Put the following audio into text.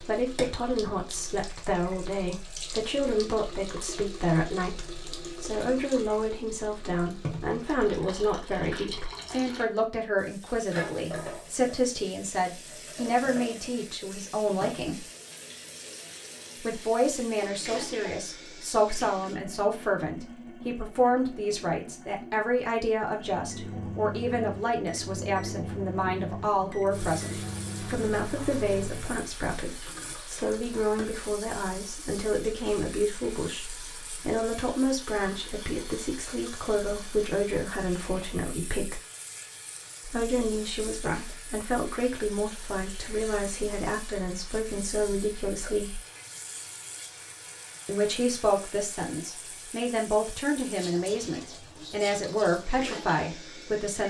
But if the Tottenhots slept there all day, the children thought they could sleep there at night. So Ojo lowered himself down and found it was not very deep. Sanford looked at her inquisitively, sipped his tea and said he never made tea to his own liking. With voice and manner so serious, so solemn and so fervent, he performed these rites that every idea of jest or even of lightness was absent from the mind of all who were present. From the mouth of the vase a plant sprouted, slowly growing before their eyes until it became a beautiful bush, and on the topmost branch appeared the 6-leaved clover which Ojo had unfortunately picked. Ojo knew she was right, and felt greatly mortified to realize he had acted and spoken so ridiculously. In which he spoke this sentence made them both turn to him in amazement, and as it were petrified with the sense